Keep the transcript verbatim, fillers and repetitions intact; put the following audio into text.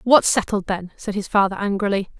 "What's settled then?" said his father angrily.